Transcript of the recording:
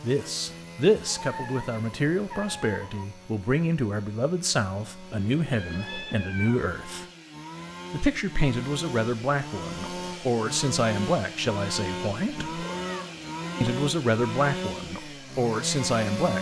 This, coupled with our material prosperity, will bring into our beloved South a new heaven and a new earth. The picture painted was a rather black one, or since I am black, shall I say white? It was a rather black one, or since I am black,